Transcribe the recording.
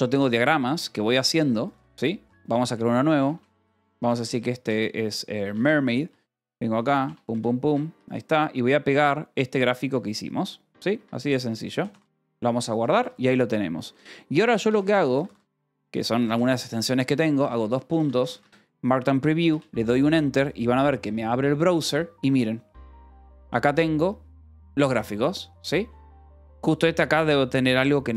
yo tengo diagramas que voy haciendo, ¿sí? Vamos a crear uno nuevo. Vamos a decir que este es Mermaid. Vengo acá, pum, pum, pum. Ahí está. Y voy a pegar este gráfico que hicimos, ¿sí? Así de sencillo. Lo vamos a guardar y ahí lo tenemos. Y ahora yo lo que hago, que son algunas extensiones que tengo, hago 2 puntos, Markdown Preview, le doy un Enter y van a ver que me abre el browser y miren. Acá tengo los gráficos, ¿sí? Justo acá debo tener algo que